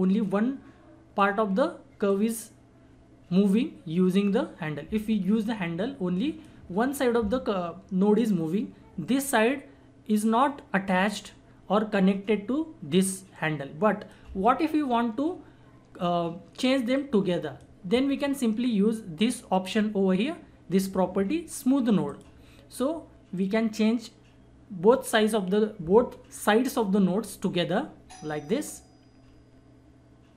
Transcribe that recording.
only one part of the curve is moving using the handle. If we use the handle, only one side of the node is moving. This side is not attached or connected to this handle. But what if we want to change them together? Then we can simply use this option over here, this property, smooth node. So we can change both sides of the nodes together like this.